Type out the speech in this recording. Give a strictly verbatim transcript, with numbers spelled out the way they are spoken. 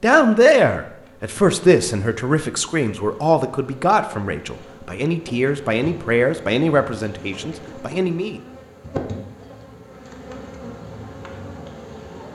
Down there! At first this and her terrific screams were all that could be got from Rachel, by any tears, by any prayers, by any representations, by any need.